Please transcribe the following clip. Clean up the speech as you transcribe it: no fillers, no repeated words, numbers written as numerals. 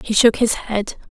He shook his head.